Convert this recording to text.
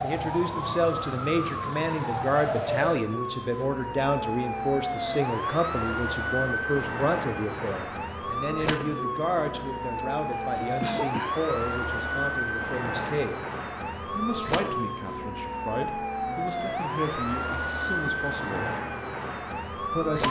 They introduced themselves to the major commanding the Guard Battalion, which had been ordered down to reinforce the single company which had borne the first brunt of the affair, and then interviewed the guards who had been routed by the unseen horror which was haunting the famous cave. "You must write to me, Catherine," she cried. "We must get them here from you as soon as possible." "Put us